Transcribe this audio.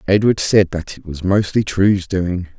Edward said that it was mostly True's doing.